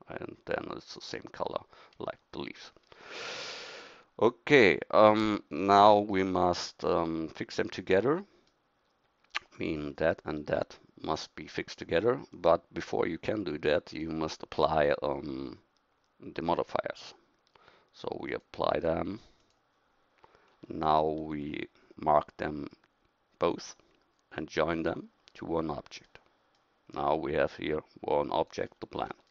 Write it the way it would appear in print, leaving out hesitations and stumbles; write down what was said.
and then it's the same color like the leaves. Okay, now we must fix them together. I mean, that and that must be fixed together, but before you can do that, you must apply the modifiers. So we apply them. Now we mark them both and join them to one object. Now we have here one object, the plant.